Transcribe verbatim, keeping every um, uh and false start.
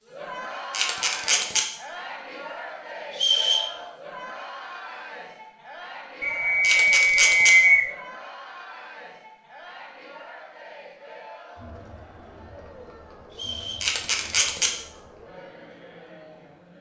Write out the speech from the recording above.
(no speech)